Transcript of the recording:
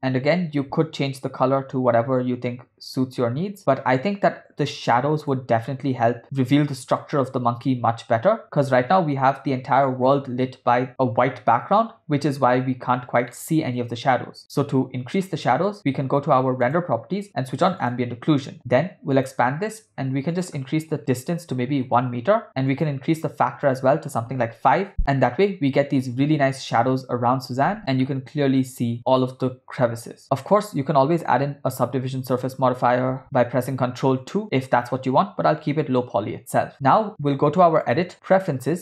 And again, you could change the color to whatever you think suits your needs. But I think that the shadows would definitely help reveal the structure of the monkey much better. Because right now we have the entire world lit by a white background, which is why we can't quite see any of the shadows. So to increase the shadows, we can go to our render properties and switch on ambient occlusion. Then we'll expand this and we can just increase the distance to maybe 1 meter. And we can increase the factor as well to something like 5. And that way we get these really nice shadows around Suzanne and you can clearly see all of the crevices. Of course, you can always add in a subdivision surface modifier by pressing Ctrl 2 if that's what you want, but I'll keep it low poly itself. Now we'll go to our edit preferences